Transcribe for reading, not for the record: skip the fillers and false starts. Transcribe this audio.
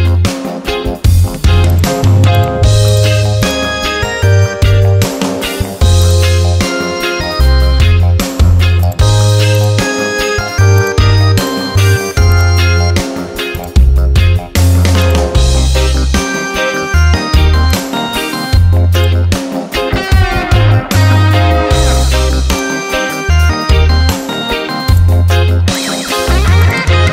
(no speech)